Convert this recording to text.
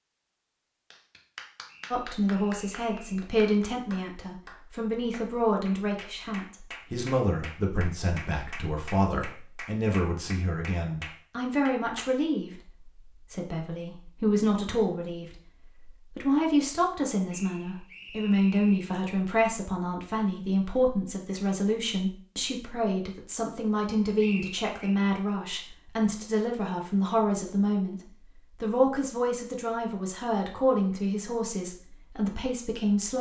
Stopped near the horses' heads and peered intently at her, from beneath a broad and rakish hat. His mother the prince sent back to her father, and never would see her again. "I'm very much relieved," said Beverly, who was not at all relieved. "But why have you stopped us in this manner?" It remained only for her to impress upon Aunt Fanny the importance of this resolution. She prayed that something might intervene to check the mad rush, and to deliver her from the horrors of the moment. The raucous voice of the driver was heard calling to his horses, and the pace became slow.